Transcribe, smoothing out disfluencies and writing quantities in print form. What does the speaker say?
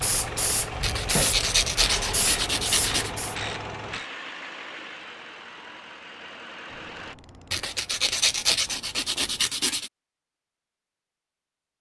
(no speech)